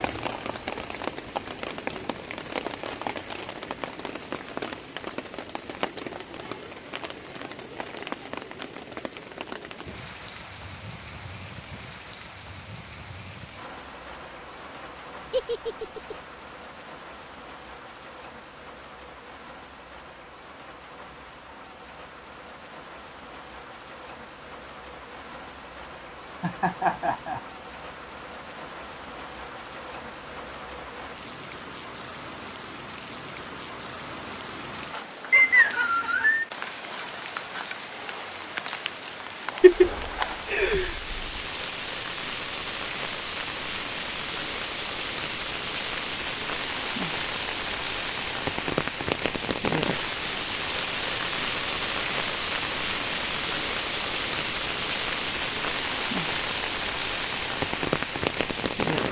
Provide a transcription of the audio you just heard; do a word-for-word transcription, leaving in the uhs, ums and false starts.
(no speech)